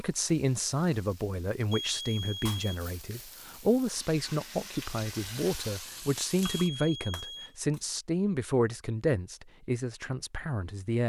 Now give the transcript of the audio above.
could see inside of a boiler in which steam had been generated, all the space not occupied with water would seem to be vacant, since steam before it is condensed is as transparent as the air.